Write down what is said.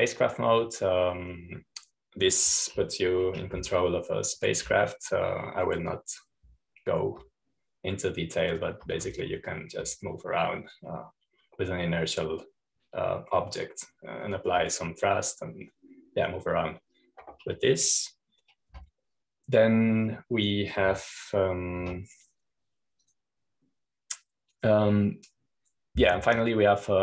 spacecraft mode. This puts you in control of a spacecraft. I will not go into detail, but basically you can just move around with an inertial object and apply some thrust and move around with this. Then we have and finally we have